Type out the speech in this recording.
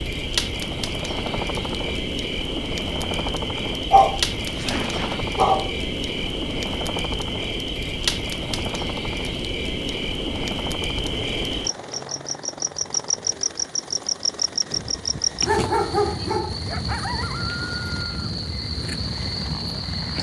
(no speech)